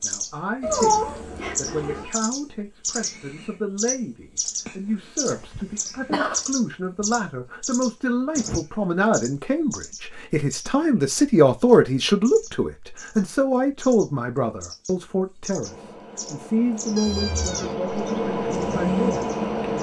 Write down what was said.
Now I think that when the cow takes precedence of the lady and usurps to the utter exclusion of the latter the most delightful promenade in Cambridge, it is time the city authorities should look to it. And so I told my brother, Fort Terrace, and seized the moment that it was